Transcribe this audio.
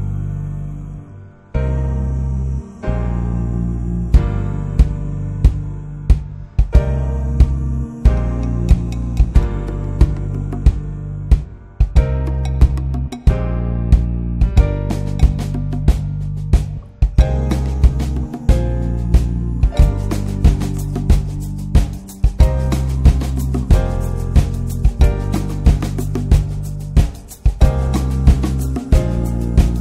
(no speech)